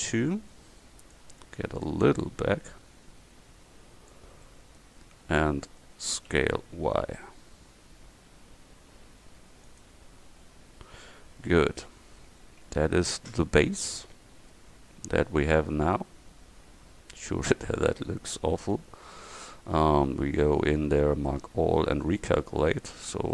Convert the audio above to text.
2, get a little back, and scale Y. Good. That is the base that we have now. Sure, that looks awful. We go in there, mark all, and recalculate. So